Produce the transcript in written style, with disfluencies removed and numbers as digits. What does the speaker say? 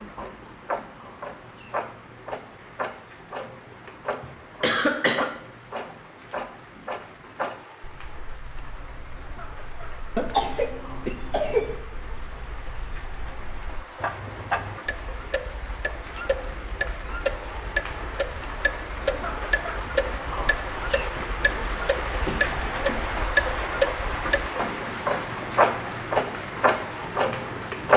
(no speech)